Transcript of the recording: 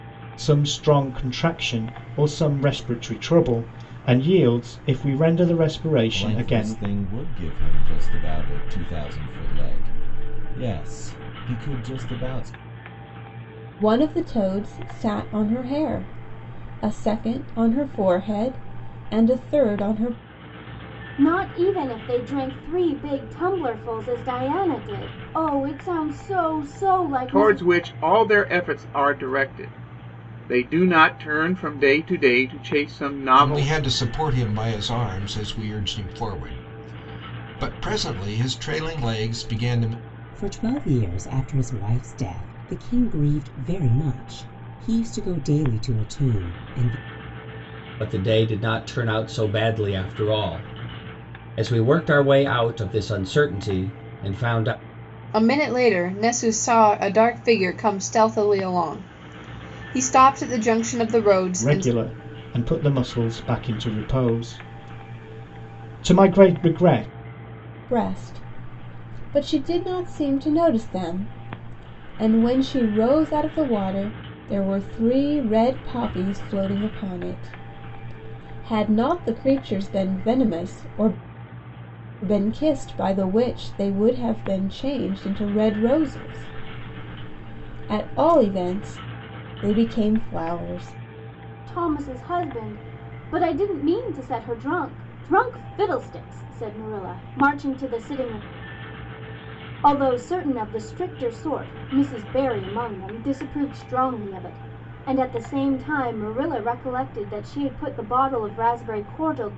some strong contraction or some respiratory trouble, and yields if we render the respiration again. This thing would give him just about a 2,000-foot leg. Yes, he could just about. One of the toads sat on her hair, a second on her forehead, and a third on her. Not even if they drank 3 big tumblerfuls as Diana did. Oh, it sounds so like... Towards which all their efforts are directed. They do not turn from day to day to chase some novel... We had to support him by his arms as we urged him forward. But presently his trailing legs began to... For 12 years after his wife's death, the king grieved very much. He used to go daily to her tomb, and... But the day did not turn out so badly after all. As we worked our way out of this uncertainty and found out... A minute later, Nessus saw a dark figure come stealthily along. He stopped at the junction of the roads and put the muscles back into repose. To my great regret... Rest. But she did not seem to notice them, and when she rose out of the water, there were 3 red poppies floating upon it. Had not the creatures been venomous or been kissed by the witch, they would have been changed into red roses. At all events, they became flowers. Thomas's husband. But I didn't mean to set her drunk. Drunk fiddlesticks, said Marilla, marching to the sitting room. Although certain of the stricter sort, Mrs. Barry among them, disapproved strongly of it. And at the same time Marilla recollected that she had put the bottle of raspberry cordial